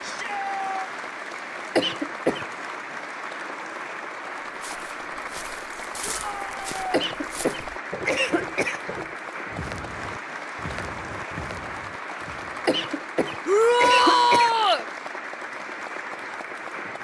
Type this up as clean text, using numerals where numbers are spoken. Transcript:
(no speech)